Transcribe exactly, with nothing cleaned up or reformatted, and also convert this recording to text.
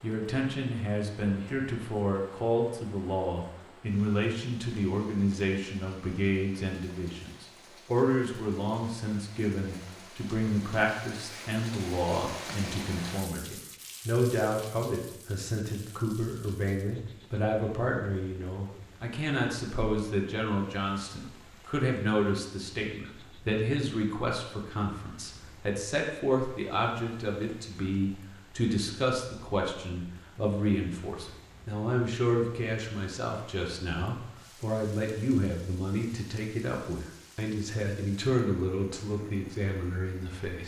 Your attention has been heretofore called to the law in relation to the organization of brigades and divisions. Orders were long since given to bring the practice and the law into conformity. No doubt of it, assented Cooper urbanely, but I have a partner, you know. I cannot suppose that General Johnston could have noticed the statement that his request for conference had set forth the object of it to be to discuss the question of reinforcement. Now, I'm short of cash myself just now, or I'd let you have the money to take it up with. Behind his head, and he turned a little to look the examiner in the face.